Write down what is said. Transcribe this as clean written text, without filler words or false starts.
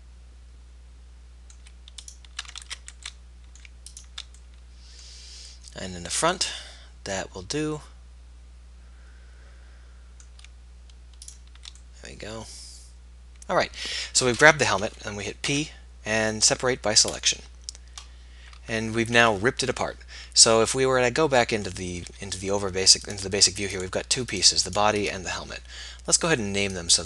And in the front, that will do. There we go. Alright, so we've grabbed the helmet and we hit P and separate by selection. And we've now ripped it apart. So if we were to go back into the basic view here, we've got two pieces, the body and the helmet. Let's go ahead and name them so